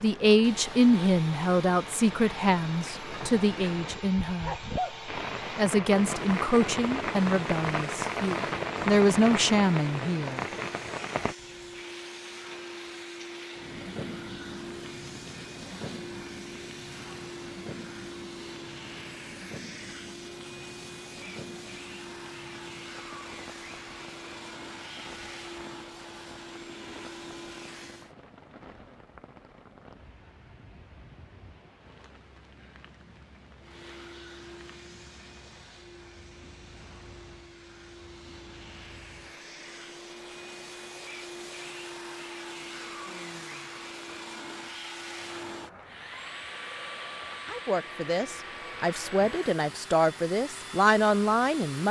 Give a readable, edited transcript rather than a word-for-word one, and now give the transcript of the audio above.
The age in him held out secret hands to the age in her, as against encroaching and rebellious youth. There was no shamming here. Worked for this. I've sweated and I've starved for this, line on line and